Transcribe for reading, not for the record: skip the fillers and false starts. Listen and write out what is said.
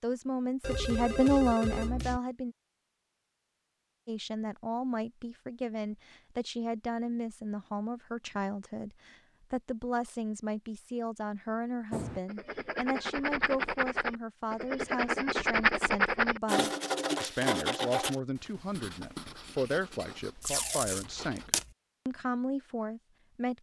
Those moments that she had been alone, Amabel had been patient that all might be forgiven that she had done amiss in the home of her childhood, that the blessings might be sealed on her and her husband, and that she might go forth from her father's house in strength sent from above. The Spaniards lost more than 200 men, for their flagship caught fire and sank. Calmly forth, met